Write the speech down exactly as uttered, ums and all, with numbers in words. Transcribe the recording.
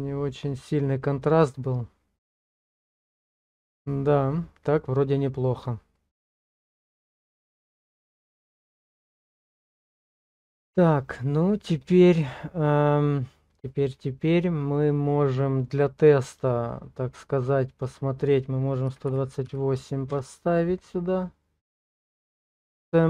Не очень сильный контраст был. Да, так вроде неплохо. Так, ну теперь, эм, теперь, теперь мы можем для теста, так сказать, посмотреть. Мы можем сто двадцать восемь поставить сюда.